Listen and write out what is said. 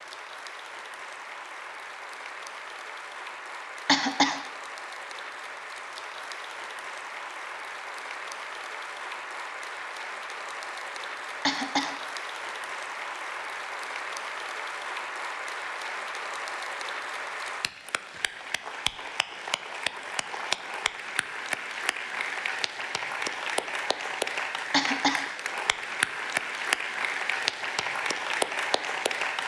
(no speech)